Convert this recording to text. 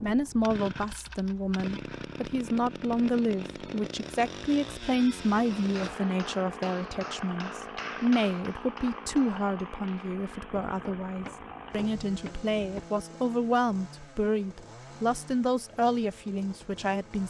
Man is more robust than woman, but he is not longer lived, which exactly explains my view of the nature of their attachments. Nay, it would be too hard upon you if it were otherwise. Bring it into play, it was overwhelmed, buried, lost in those earlier feelings which I had been